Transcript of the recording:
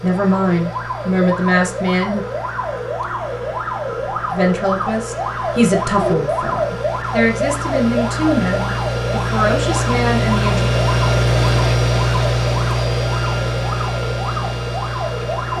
Never mind, murmured the masked man, ventriloquist. He's a tough old fellow. There existed in him two men, the ferocious man and the